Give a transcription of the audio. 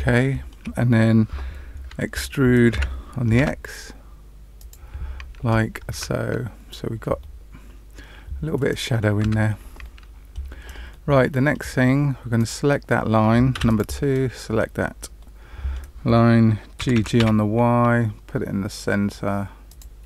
Okay, and then extrude on the X like so. So we've got a little bit of shadow in there. Right, the next thing, we're going to select that line, number 2, select that line, GG on the Y, put it in the center,